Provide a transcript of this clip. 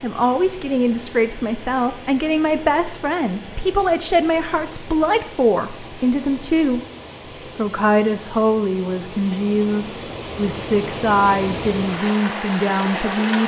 I'm always getting into scrapes myself and getting my best friends, people I'd shed my heart's blood for, into them too. Procaitus Holy was congealed, with 6 eyes, giving beef and down to read